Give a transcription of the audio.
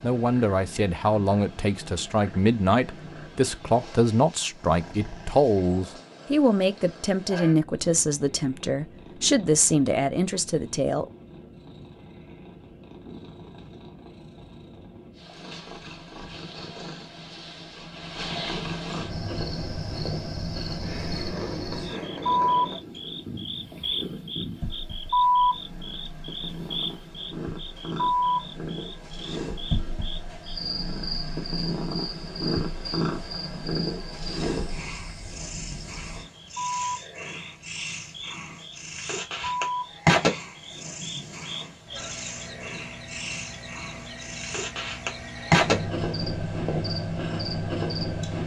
No wonder I said how long it takes to strike midnight. This clock does not strike, it tolls. He will make the tempted iniquitous as the tempter, should this seem to add interest to the tale.